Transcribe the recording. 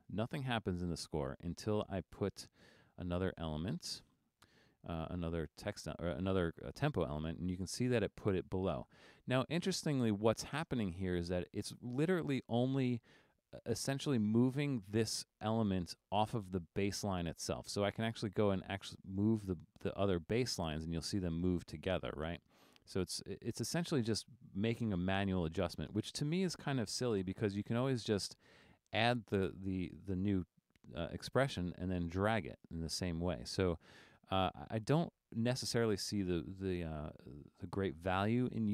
nothing happens in the score until I put another element, another text or another tempo element, and you can see that it put it below. Now, interestingly, what's happening here is that it's literally only essentially moving this element off of the bass line itself. So I can actually go and actually move the other bass lines, and you'll see them move together, right? So it's essentially just making a manual adjustment, which to me is kind of silly because you can always just add the new expression and then drag it in the same way. So I don't necessarily see the great value in